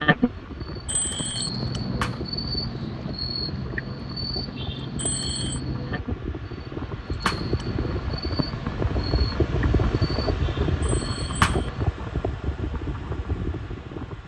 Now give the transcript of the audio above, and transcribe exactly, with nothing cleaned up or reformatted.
(no speech)